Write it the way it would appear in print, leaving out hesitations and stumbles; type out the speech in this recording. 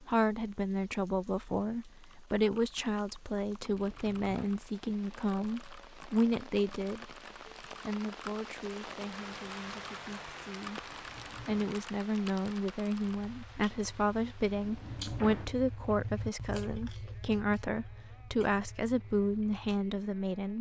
Hard had been their trouble before, but it was child's play to what they met in seeking the comb. Win it they did, and the boar truth they hunted into the deep sea, and it was never known whither he went. At his father's bidding, went to the court of his cousin, King Arthur, to ask as a boon the hand of the maiden.